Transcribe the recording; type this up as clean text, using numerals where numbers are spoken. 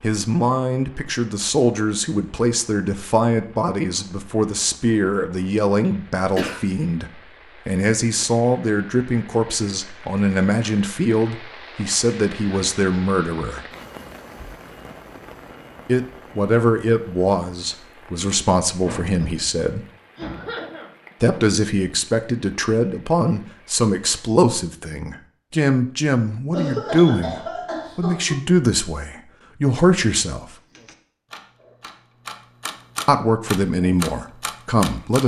His mind pictured the soldiers who would place their defiant bodies before the spear of the yelling battle fiend. And as he saw their dripping corpses on an imagined field, he said that he was their murderer. It, whatever it was responsible for him, he said. Tapped as if he expected to tread upon some explosive thing. Jim, what are you doing? What makes you do this way? You'll hurt yourself. Not work for them anymore. Come, let us